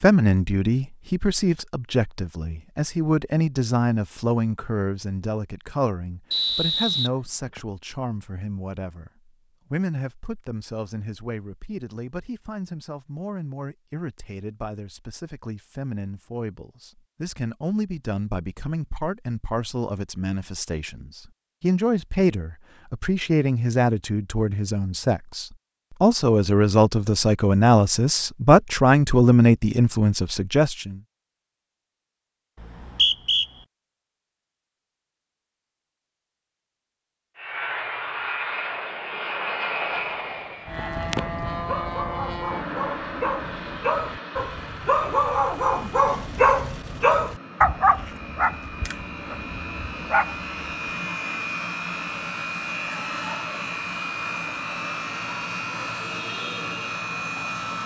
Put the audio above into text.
Feminine beauty he perceives objectively, as he would any design of flowing curves and delicate coloring, but it has no sexual charm for him whatever. Women have put themselves in his way repeatedly, but he finds himself more and more irritated by their specifically feminine foibles. This can only be done by becoming part and parcel of its manifestations. He enjoys Pater, appreciating his attitude toward his own sex. Also as a result of the psychoanalysis, but trying to eliminate the influence of suggestion,